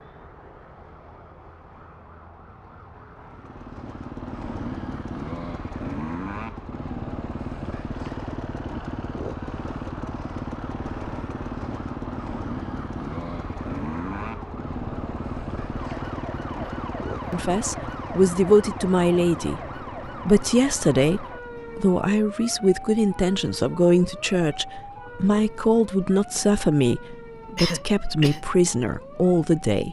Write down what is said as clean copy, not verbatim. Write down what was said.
Was devoted to my lady, but yesterday, though I risked with good intentions of going to church, my cold would not suffer me, but kept me prisoner all the day.